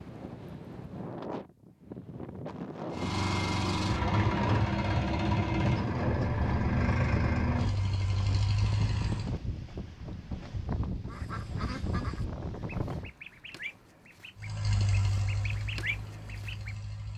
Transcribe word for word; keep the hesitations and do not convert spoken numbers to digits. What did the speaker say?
(no speech)